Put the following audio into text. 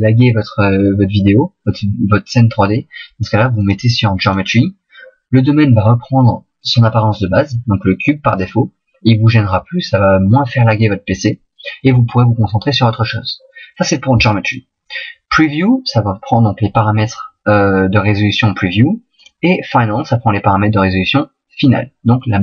laguer votre vidéo, votre scène 3D. Dans ce cas-là, vous mettez sur Geometry. Le domaine va reprendre son apparence de base, donc le cube par défaut, et il vous gênera plus, ça va moins faire laguer votre PC, et vous pourrez vous concentrer sur autre chose. Ça c'est pour Geometry. Preview, ça va prendre donc les paramètres de résolution Preview, et Final, ça prend les paramètres de résolution finale, donc la